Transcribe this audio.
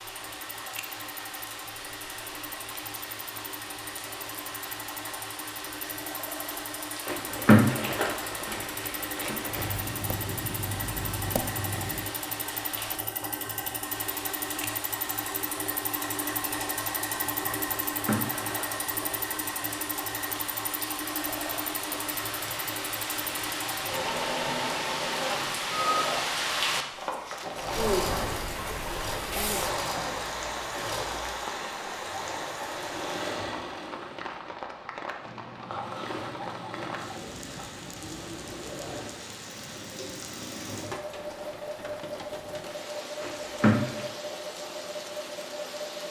(no speech)